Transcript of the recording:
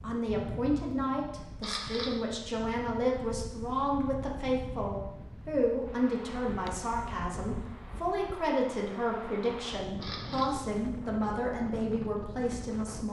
On the appointed night, the street in which Joanna lived was thronged with the faithful, who, undeterred by sarcasm, fully credited her prediction. Crossing, the mother and baby were placed in a small